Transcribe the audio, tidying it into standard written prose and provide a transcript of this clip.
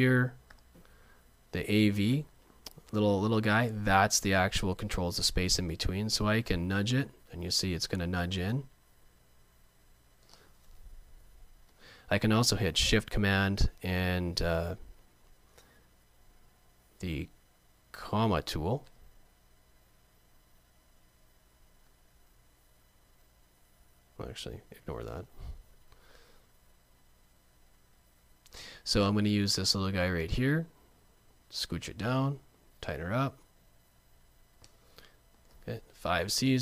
here, the AV, little guy, that's the actual controls the space in between. So I can nudge it, and you see it's going to nudge in. I can also hit Shift Command and the comma tool. Well, actually, ignore that. So I'm going to use this little guy right here, scooch it down, tighten her up. Okay, 5 C's.